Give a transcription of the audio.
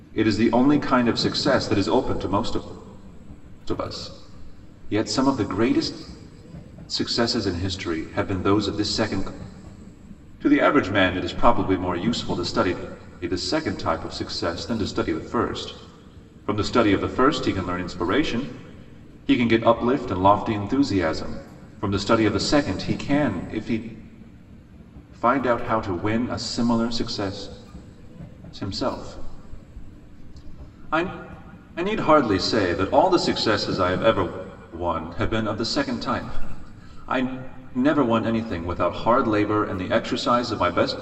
It is the only kind of success that is open to most of us. Yet some of the greatest successes in history have been those of this second. To the average man, it is probably more useful to study the second type of success than to study the first. From the study of the first, he can learn inspiration. He can get uplift and lofty enthusiasm. From the study of the second, he can, if he find out how to win a similar success himself. I need hardly say that all the successes I have ever won have been of the second type. I never won anything without hard labor and the exercise of my best